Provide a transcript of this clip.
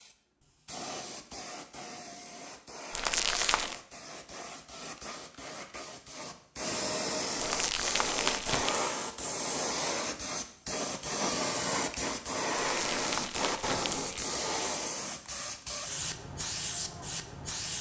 (no speech)